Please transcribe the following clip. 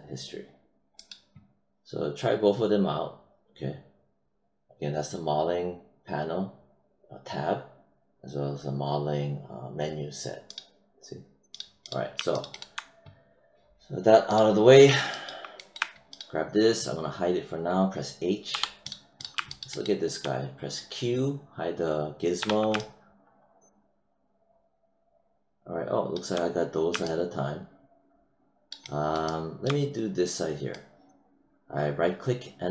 history. So try both of them out. Okay. Again, that's the modeling panel tab, as well as the modeling menu set. See? All right. So that out of the way. Grab this. I'm gonna hide it for now. Press H. Let's look at this guy. Press Q. Hide the gizmo. All right. Oh, it looks like I got those ahead of time. Let me do this side here. I right click and